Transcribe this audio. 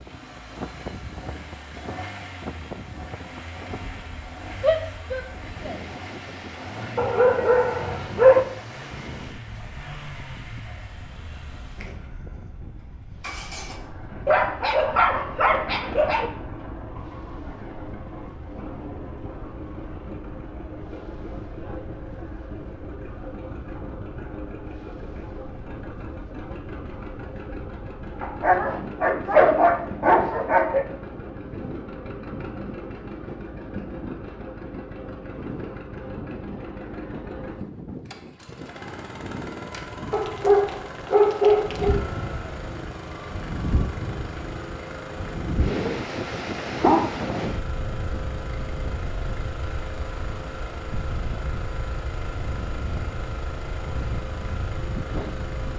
(no speech)